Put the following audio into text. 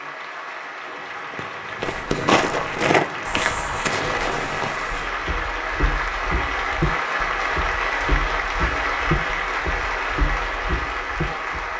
(no speech)